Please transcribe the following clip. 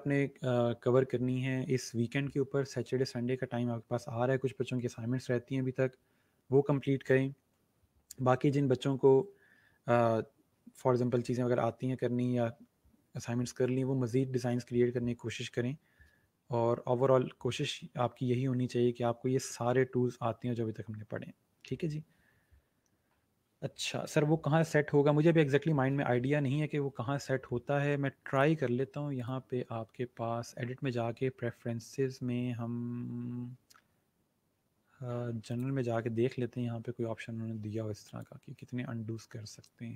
आपने कवर करनी है इस वीकेंड के ऊपर, सैटरडे संडे का टाइम आपके पास आ रहा है, कुछ बच्चों की असाइनमेंट्स रहती हैं अभी तक, वो कंप्लीट करें। बाकी जिन बच्चों को फॉर एग्जांपल चीज़ें अगर आती हैं करनी या असाइनमेंट्स कर ली, वो मज़ीद डिज़ाइंस क्रिएट करने की कोशिश करें। और ओवरऑल कोशिश आपकी यही होनी चाहिए कि आपको ये सारे टूल्स आते हैं जो अभी तक हमने पढ़े। ठीक है जी। अच्छा सर, वो कहाँ सेट होगा? मुझे भी एग्जैक्टली माइंड में आइडिया नहीं है कि वो कहाँ सेट होता है। मैं ट्राई कर लेता हूँ। यहाँ पे आपके पास एडिट में जाके प्रेफरेंसेस में हम जनरल में जाके देख लेते हैं, यहाँ पे कोई ऑप्शन उन्होंने दिया हो इस तरह का कि कितने अनडूज कर सकते हैं।